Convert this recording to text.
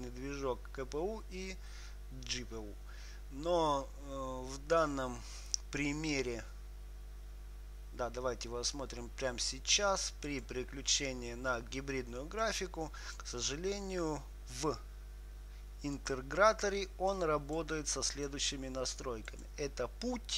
движок КПУ и GPU. Но в данном примере, да, давайте его осмотрим прямо сейчас. При переключении на гибридную графику, к сожалению, в интеграторе он работает со следующими настройками. Это путь